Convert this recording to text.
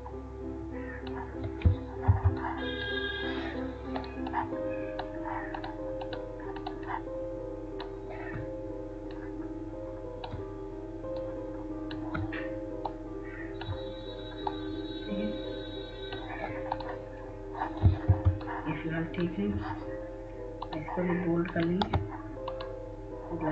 ये फिलहाल ठीक है, इसको भी बोल्ड कर लेंगे।